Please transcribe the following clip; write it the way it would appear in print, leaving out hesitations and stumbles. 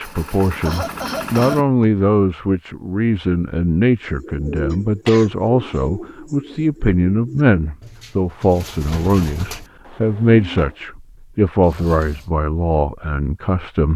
proportion, not only those which reason and nature condemn, but those also which the opinion of men, though false and erroneous, have made such, if authorized by law and custom.